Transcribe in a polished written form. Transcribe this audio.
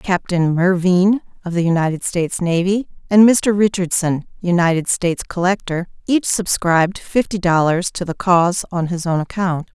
Captain Mervine of the United States Navy, and Mr. Richardson, United States Collector, each subscribed $50 to the cause on his own account.